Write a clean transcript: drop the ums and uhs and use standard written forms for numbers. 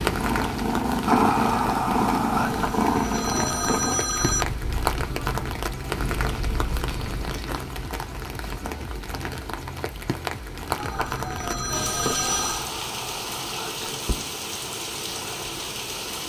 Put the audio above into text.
(no speech)